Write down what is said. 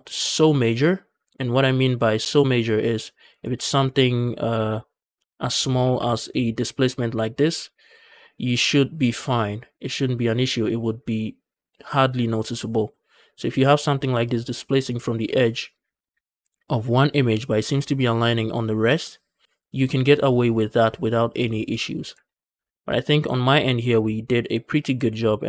so major. And what I mean by so major is if it's something as small as a displacement like this, you should be fine. It shouldn't be an issue. It would be hardly noticeable. So if you have something like this displacing from the edge of one image, but it seems to be aligning on the rest, you can get away with that without any issues. But I think on my end here, we did a pretty good job.